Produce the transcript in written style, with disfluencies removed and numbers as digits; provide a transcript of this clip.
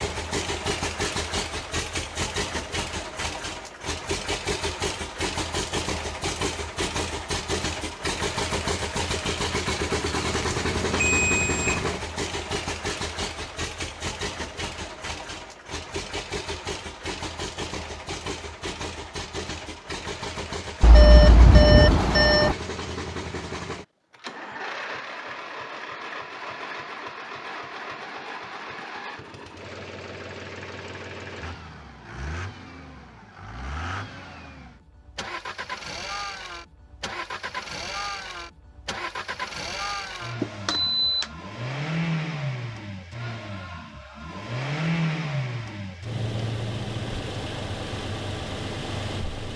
(no speech)